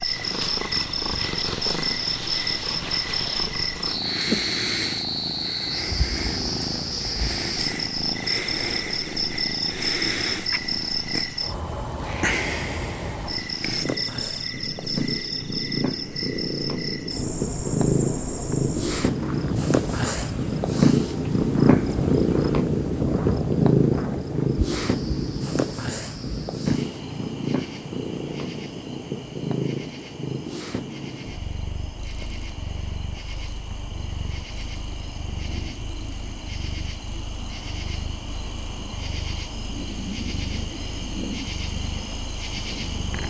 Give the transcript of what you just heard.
(no speech)